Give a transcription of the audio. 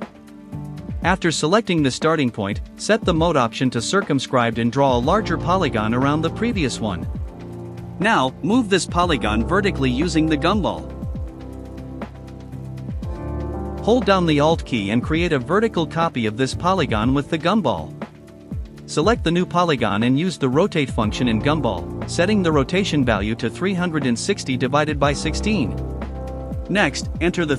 After selecting the starting point, set the mode option to circumscribed and draw a larger polygon around the previous one. Now, move this polygon vertically using the gumball. Hold down the Alt key and create a vertical copy of this polygon with the gumball. Select the new polygon and use the rotate function in gumball, setting the rotation value to 360 divided by 16. Next, enter the